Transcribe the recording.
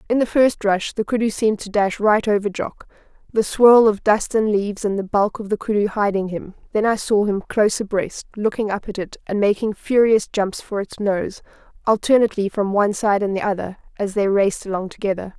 In the first rush, the kudu seemed to dash right over Jock, the swirl of dust and leaves and the bulk of the kudu hiding him. Then I saw him close abreast, looking up at it and making furious jumps for its nose, alternately from one side and the other, as they raced along together.